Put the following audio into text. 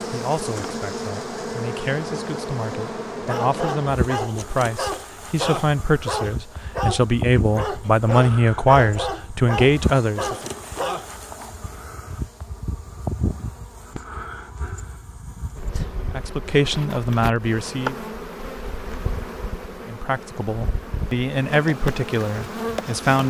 He also expects that, when he carries his goods to market and offers them at a reasonable price, he shall find purchasers, and shall be able, by the money he acquires, to engage others. Explication of the matter be received, impracticable, in every particular, is found